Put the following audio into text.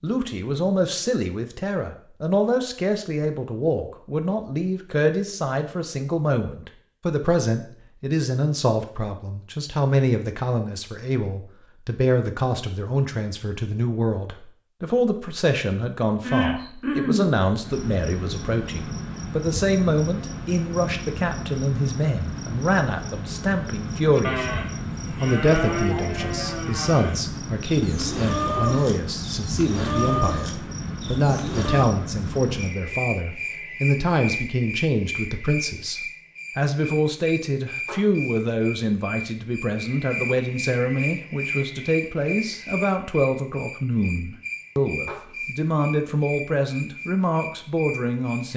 Lootie was almost silly with terror, and although scarcely able to walk, would not leave Curdie's side for a single moment. For the present it is an unsolved problem just how many of the colonists were able to bear the cost of their own transfer to the New World. Before the procession had gone far, it was announced that Mary was approaching. But the same moment in rushed the captain and his men, and ran at them, stamping furiously. On the death of Theodosius, his sons, Arcadius and Honorius, succeeded to the empire, but not the talents and fortune of their father, and the times became changed with the princes. As before stated, few were those invited to be present at the wedding ceremony, which was to take place about 12 o'clock noon. Dilworth demanded from all present remarks bordering on